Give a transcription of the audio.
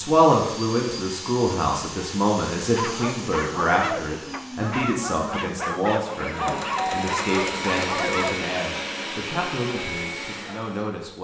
Swallow flew into the schoolhouse at this moment as if a kingbird were after it, and beat itself against the walls for a minute, and escaped then to the open air. But Captain Littlepage took no notice